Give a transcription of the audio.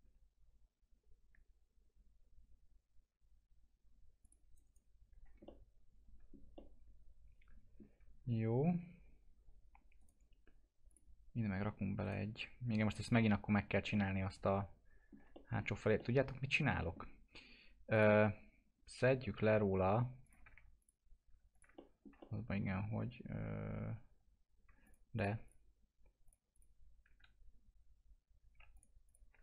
Jó. Ide meg rakunk bele egy. Még most ezt megint akkor meg kell csinálni azt a hátsó felét. Tudjátok, mit csinálok? Szedjük le róla. Azban igen, hogy... de...